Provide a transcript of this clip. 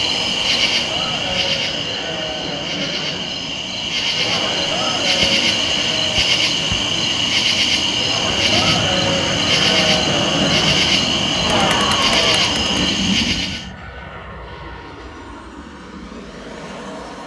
(no speech)